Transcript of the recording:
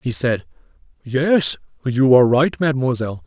He said, "Yes, you are right, mademoiselle.